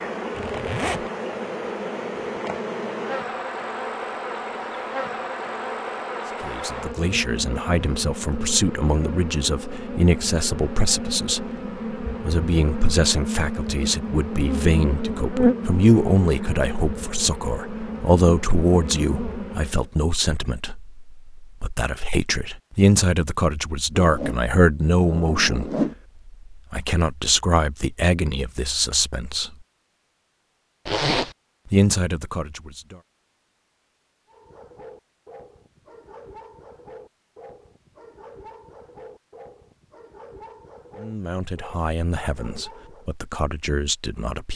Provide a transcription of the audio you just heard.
Escapes of the glaciers and hide himself from pursuit among the ridges of inaccessible precipices. As a being possessing faculties it would be vain to cope with. From you only could I hope for succor, although towards you I felt no sentiment but that of hatred. The inside of the cottage was dark, and I heard no motion. I cannot describe the agony of this suspense. The inside of the cottage was dark. Mounted high in the heavens, but the cottagers did not appear.